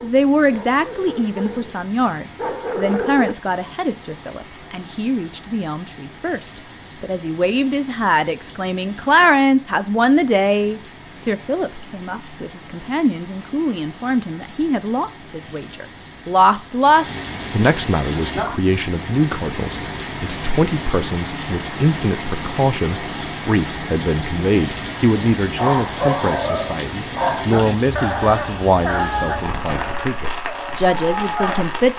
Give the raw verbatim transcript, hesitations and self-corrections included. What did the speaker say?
They were exactly even for some yards. Then Clarence got ahead of Sir Philip, and he reached the elm tree first. But as he waved his hat, exclaiming, "Clarence has won the day," Sir Philip came up with his companions and coolly informed him that he had lost his wager. Lost, lost. The next matter was the creation of new cardinals, and to twenty persons, with infinite precautions, briefs had been conveyed. He would neither join a temperance society, nor omit his glass of wine when he felt inclined to take it. Judges would think him fit